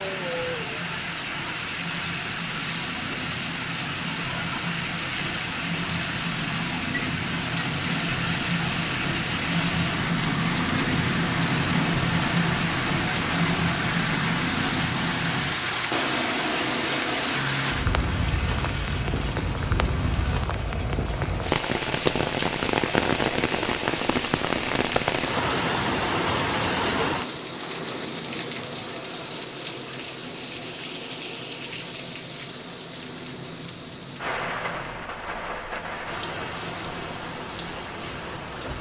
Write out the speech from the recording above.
(no speech)